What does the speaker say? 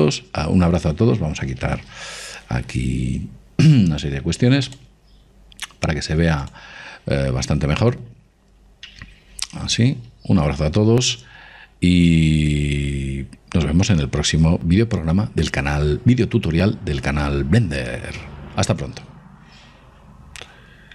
Un abrazo a todos. Vamos a quitar aquí una serie de cuestiones para que se vea bastante mejor. Así, un abrazo a todos y nos vemos en el próximo videoprograma del canal, videotutorial del canal Blender. Hasta pronto.